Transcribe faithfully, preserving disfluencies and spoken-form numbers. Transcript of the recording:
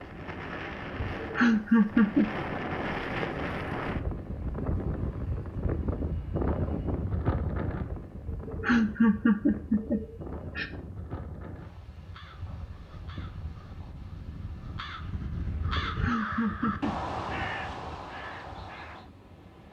(no speech)